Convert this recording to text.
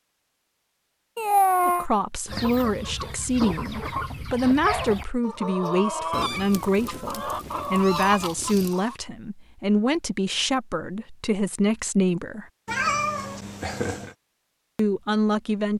The crops flourished exceedingly, but the master proved to be wasteful and ungrateful, and Rubezahl soon left him and went to be shepherd to his next neighbor. 2 unlucky ventures.